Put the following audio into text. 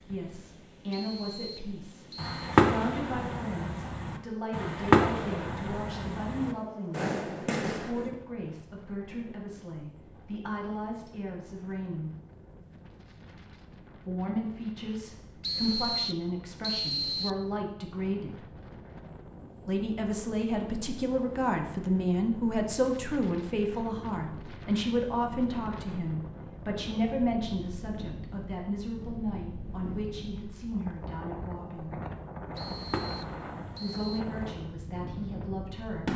Yes, Anna was at peace, surrounded by friends, delighted day by day to watch the budding loveliness, the sportive grace of Gertrude Eversley, the idolized heiress of Raynham. Form and features, complexion and expression, were alike degraded. Lady Eversley had a particular regard for the man who had so true and faithful a heart, and she would often talk to him; but she never mentioned the subject of that miserable night on which he had seen her down at Wapping, whose only virtue was that he had loved her.